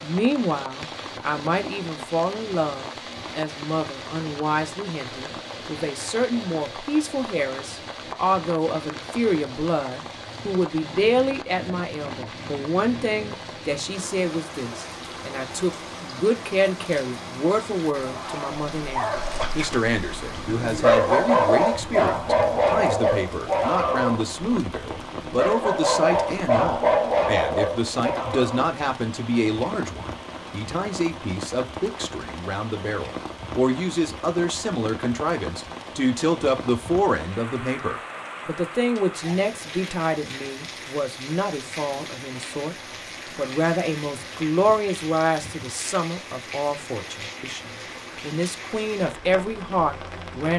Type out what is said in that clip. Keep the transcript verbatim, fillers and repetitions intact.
Meanwhile, I might even fall in love, as Mother unwisely hinted, with a certain more peaceful heiress, although of inferior blood, who would be daily at my elbow. But one thing that she said was this, and I took good care to carry it word for word to my mother and aunt. Mister Anderson, who has had very great experience, ties the paper not round the smooth barrel, but over the sight and all. And if the sight does not happen to be a large one, he ties a piece of thick string round the barrel, or uses other similar contrivance to tilt up the fore end of the paper. But the thing which next betided me was not a fall of any sort, but rather a most glorious rise to the summit of all fortune. When this queen of every heart ran